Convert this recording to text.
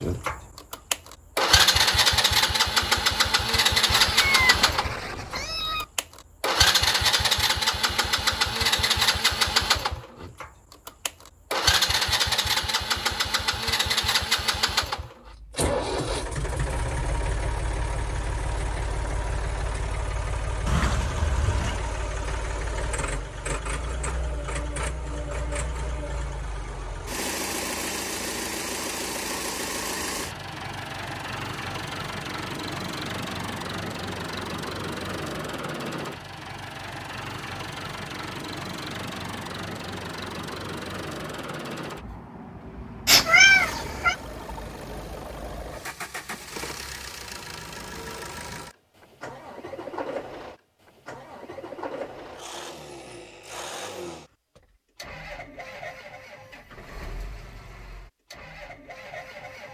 (no speech)